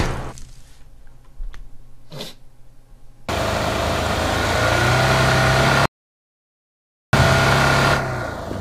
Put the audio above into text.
(no speech)